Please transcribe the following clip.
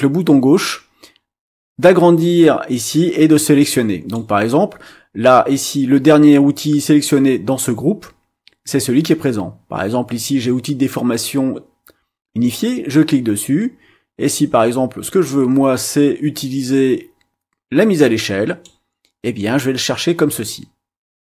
le bouton gauche, d'agrandir ici et de sélectionner. Donc par exemple, là ici le dernier outil sélectionné dans ce groupe, c'est celui qui est présent. Par exemple ici j'ai outil de déformation unifié, je clique dessus, et si par exemple ce que je veux moi c'est utiliser la mise à l'échelle, eh bien je vais le chercher comme ceci.